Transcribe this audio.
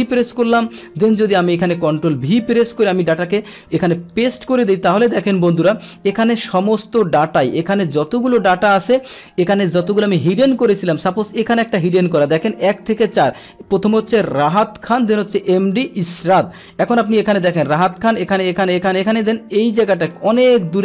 Press করলাম, দেন যদি আমি এখানে কন্ট্রোল ভি প্রেস করে আমি ডাটাকে এখানে পেস্ট করে দিই, তাহলে দেখেন বন্ধুরা এখানে সমস্ত ডাটাই, এখানে যতগুলো ডাটা আছে, এখানে যতগুলো আমি হিডেন করেছিলাম, সাপোজ এখানে একটা হিডেন করা, দেখেন 1 থেকে 4, প্রথম হচ্ছে রাহাত খান, দেন হচ্ছে এমডি ইশরাত। এখন আপনি এখানে দেখেন রাহাত খান এখানে এখানে এখানে এখানে, দেন এই জায়গাটা অনেক দূরে